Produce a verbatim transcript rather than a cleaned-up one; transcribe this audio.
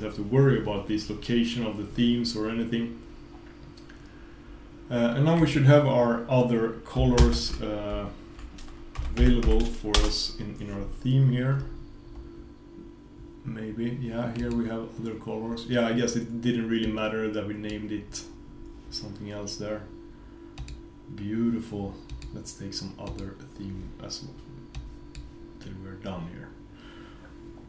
have to worry about this location of the themes or anything. Uh, and now we should have our other colors uh, available for us in, in our theme here. Maybe, yeah, here we have other colors. Yeah, I guess it didn't really matter that we named it something else there. Beautiful. Let's take some other theme as well till we're done here.